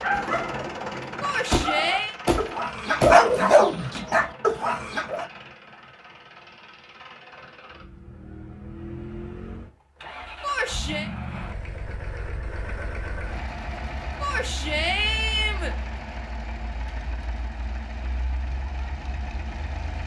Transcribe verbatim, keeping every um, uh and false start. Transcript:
Poor Shay. Poor Shay. For shame!